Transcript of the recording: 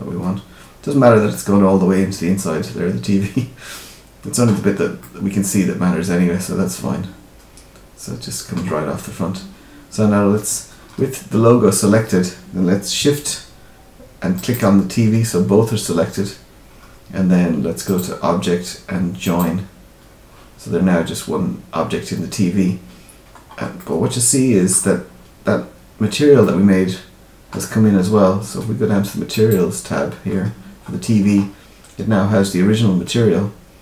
that we want. It doesn't matter that it's going all the way into the inside there of the TV. It's only the bit that we can see that matters anyway, so that's fine. So it just comes right off the front. So now let's, with the logo selected, then let's shift and click on the TV so both are selected. And then let's go to Object and Join. So they're now just one object in the TV. But what you see is that that material that we made has come in as well. So if we go down to the Materials tab here for the TV, it now has the original material.